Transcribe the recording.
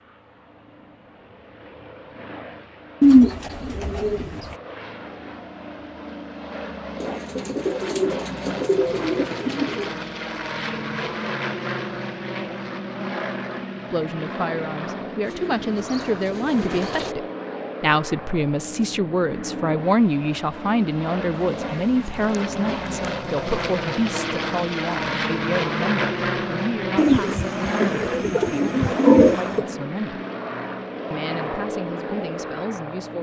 Explosion of firearms. We are too much in the center of their line to be effective. Now, said Priamus, cease your words, for I warn you, ye shall find in yonder woods many perilous knights. They'll put forth beasts to call you on, till ye are numbered, and ye are not past 700, which be overpowered to fight with so many. A man in passing his breathing spells and useful